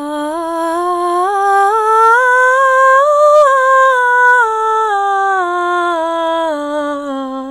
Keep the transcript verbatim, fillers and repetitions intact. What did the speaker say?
(no speech)